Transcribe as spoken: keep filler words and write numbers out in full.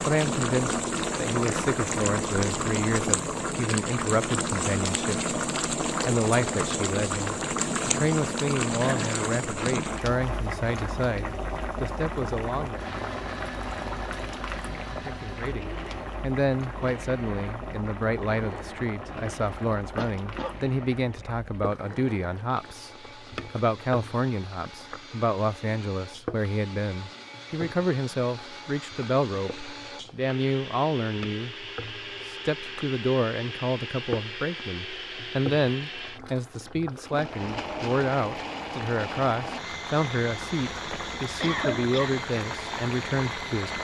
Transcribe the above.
But I am convinced that he was sick of Florence within three years of even interrupted companionship, and the life that she led him. The train was swinging along at a rapid rate, jarring from side to side. The step was a long one, grating. And then, quite suddenly, in the bright light of the street, I saw Florence running. Then he began to talk about a duty on hops, about Californian hops, about Los Angeles, where he had been. He recovered himself, reached the bell rope. Damn you, I'll learn you. Stepped to the door and called a couple of brakemen. And then, as the speed slackened, roared out, put her across, found her a seat, received her bewildered thanks, and returned to his